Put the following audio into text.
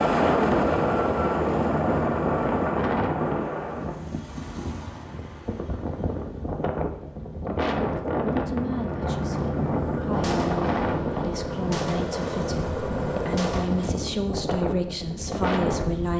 L'ultima invece sì. High wind is cloud rain to footing, and by Mrs. Shaw's directions fires were lighted